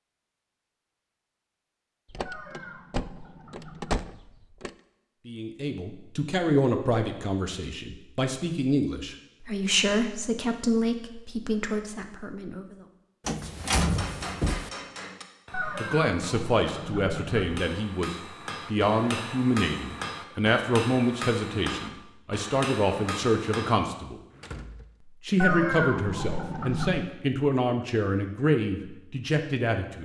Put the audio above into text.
Being able to carry on a private conversation by speaking English. Are you sure? Said Captain Lake, peeping towards that apartment over the... A glance sufficed to ascertain that he was beyond human aid, and after a moment's hesitation, I started off in search of a constable. She had recovered herself and sank into an armchair in a grave, dejected attitude.